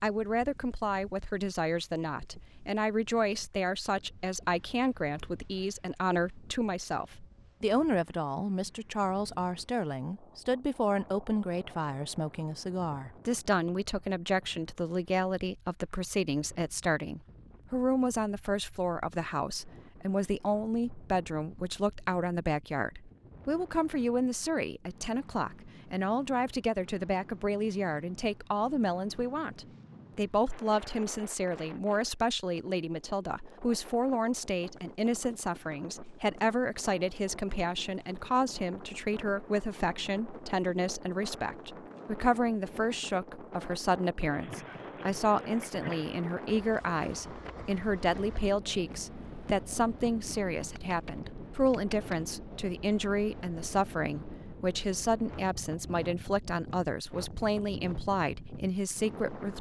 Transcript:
I would rather comply with her desires than not, and I rejoice they are such as I can grant with ease and honor to myself. The owner of it all, Mr. Charles R. Sterling, stood before an open grate fire smoking a cigar. This done, we took an objection to the legality of the proceedings at starting. Her room was on the first floor of the house, and was the only bedroom which looked out on the backyard. We will come for you in the surrey at 10 o'clock, and all drive together to the back of Braley's yard and take all the melons we want. They both loved him sincerely, more especially Lady Matilda, whose forlorn state and innocent sufferings had ever excited his compassion and caused him to treat her with affection, tenderness, and respect. Recovering the first shock of her sudden appearance, I saw instantly in her eager eyes, in her deadly pale cheeks, that something serious had happened. Cruel indifference to the injury and the suffering which his sudden absence might inflict on others was plainly implied in his secret